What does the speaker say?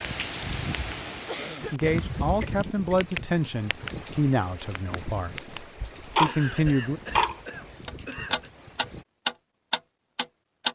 Engaged all Captain Blood's attention, he now took no part. He continued